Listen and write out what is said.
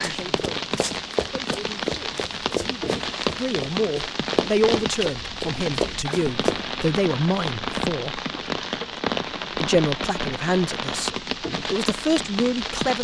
3 or more, they all returned from him to you, though they were mine before. The general clapping of hands at this. It was the first really clever